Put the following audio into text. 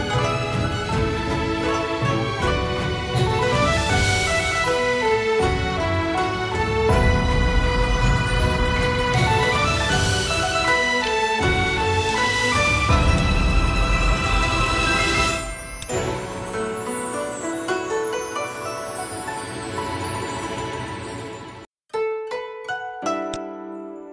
(no speech)